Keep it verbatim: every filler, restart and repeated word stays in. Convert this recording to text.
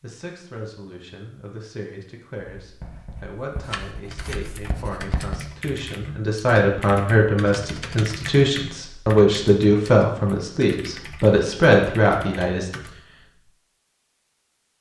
The sixth resolution of the series declares at what time a state may form a constitution and decide upon her domestic institutions, on which the dew fell from its leaves, but it spread throughout the United States.